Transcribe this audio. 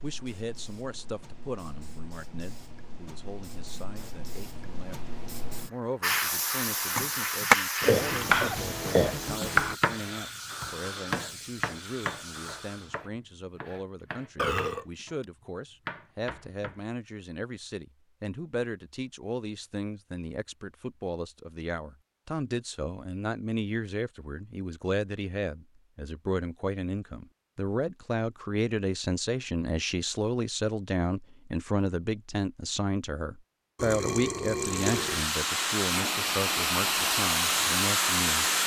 Wish we had some more stuff to put on him, remarked Ned, who was holding his sides that ached from laughter. Moreover, he could furnish the business evidence for all those people how it was turning out. For as our institution grew and we established branches of it all over the country, we should, of course, have to have managers in every city. And who better to teach all these things than the expert footballist of the hour? Tom did so, and not many years afterward, he was glad that he had, as it brought him quite an income. The Red Cloud created a sensation as she slowly settled down in front of the big tent assigned to her. About a week after the accident at the school, Mr. Sharp remarked to Tom one afternoon,